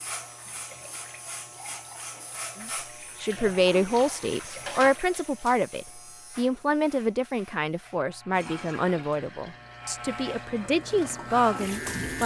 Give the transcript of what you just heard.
should pervade a whole state, or a principal part of it, the employment of a different kind of force might become unavoidable. To be a prodigious bargain